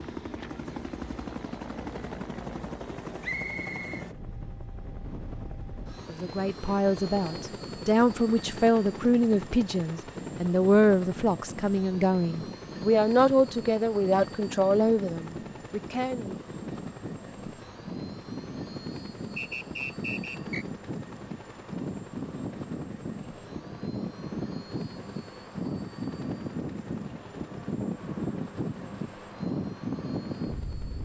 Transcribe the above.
The great piles about, down from which fell the crooning of pigeons and the whir of the flocks coming and going. We are not altogether without control over them. We can...